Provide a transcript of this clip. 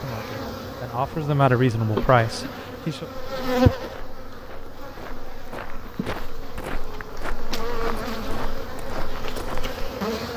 and offers them at a reasonable price.